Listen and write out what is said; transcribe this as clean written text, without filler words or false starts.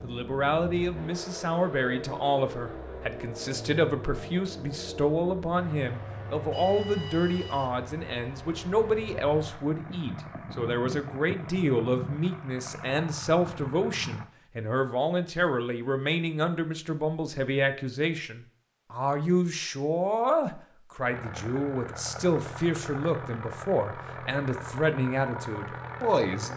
The liberality of Mrs. Sowerberry to Oliver had consisted of a profuse bestowal upon him of all the dirty odds and ends which nobody else would eat; so there was a great deal of meekness and self–devotion in her voluntarily remaining under Mr. Bumble's heavy accusation. "Are you sure?" cried the Jew, with a still fiercer look than before, and a threatening attitude. "Boys,